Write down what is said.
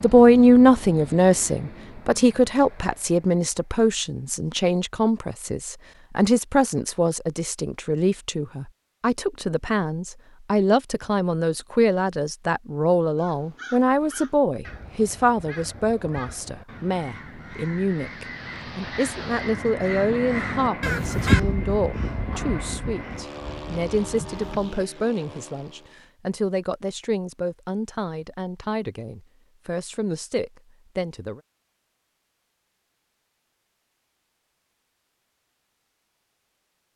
The boy knew nothing of nursing, but he could help Patsy administer potions and change compresses, and his presence was a distinct relief to her. I took to the pans. I loved to climb on those queer ladders that roll along. When I was a boy, his father was burgomaster, mayor, in Munich. And isn't that little aeolian harp on the sitting room door too sweet? Ned insisted upon postponing his lunch until they got their strings both untied and tied again, first from the stick, then to the